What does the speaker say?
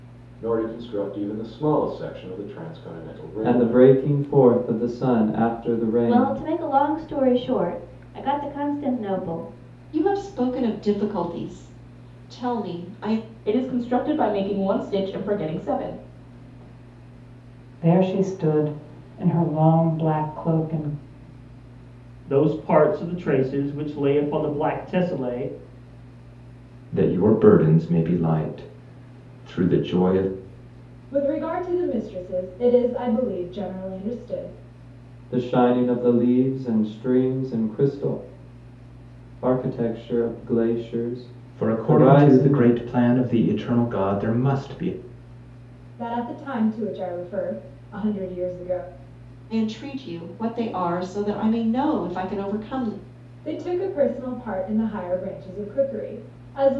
nor to construct even the smallest section of the transcontinental railway. And the breaking forth of the sun after the rain. Well, to make a long story short, I got to Constantinople. You have spoken of difficulties. Tell me, It is constructed by making one stitch and forgetting 7. There she stood, in her long black cloak and... Those parts of the traces which lay upon the black tesselae, that your burdens may be light, through the joy of... With regard to the mistresses, it is, I believe, generally understood. The shining of the leaves and streams and crystal, architecture of glaciers. For according to the great plan of the eternal God, there must be... That at the time to which I refer, 100 years ago. I entreat you what they are, so that I may know if I can overcome them. They took a personal part in the higher branches of cookery, as